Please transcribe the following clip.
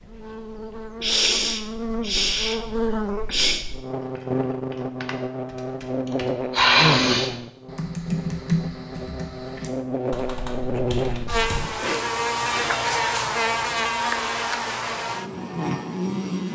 (no speech)